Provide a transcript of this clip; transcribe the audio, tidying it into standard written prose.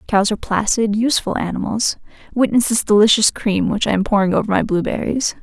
Cows are placid, useful animals. Witness this delicious cream which I am pouring over my blueberries.